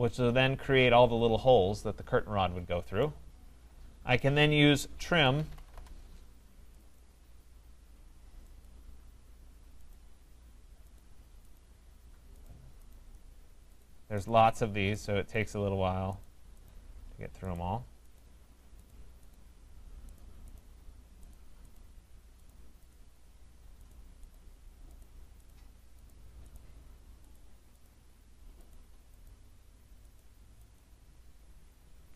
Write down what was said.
which will then create all the little holes that the curtain rod would go through. I can then use trim There's lots of these, so it takes a little while to get through them all.